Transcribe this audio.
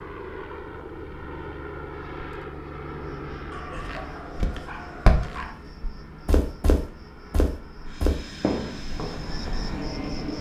(no speech)